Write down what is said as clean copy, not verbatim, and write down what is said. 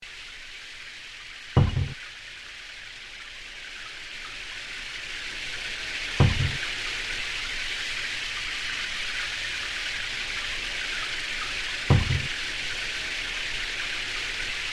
(no speech)